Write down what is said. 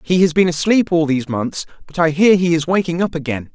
He has been asleep all these months, but I hear he is waking up again.